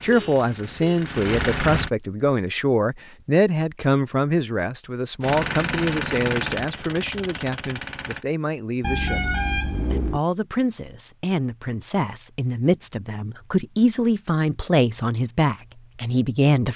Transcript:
Cheerful as a sand flea at the prospect of going ashore, Ned had come from his rest with a small company of the sailors to ask permission of the captain if they might leave the ship. And all the princes and the princess in the midst of them could easily find place on his back, and he began to